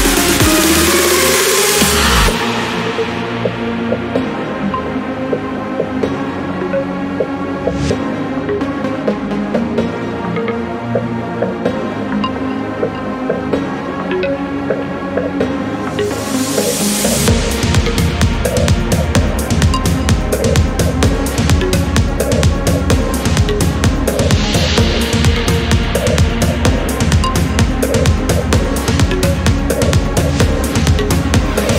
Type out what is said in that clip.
(no speech)